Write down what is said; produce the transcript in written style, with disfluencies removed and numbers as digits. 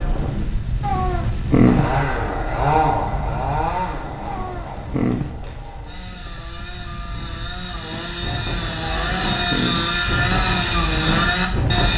(no speech)